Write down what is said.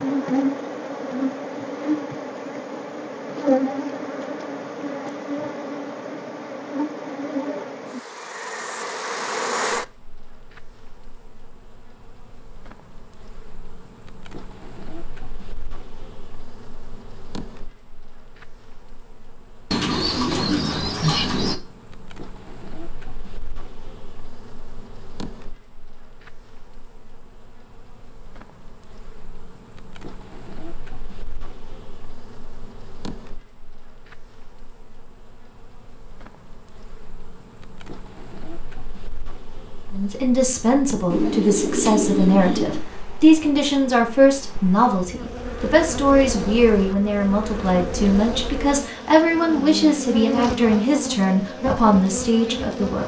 Indispensable to the success of a narrative. These conditions are first, novelty. The best stories weary when they are multiplied too much because everyone wishes to be an actor in his turn upon the stage of the world.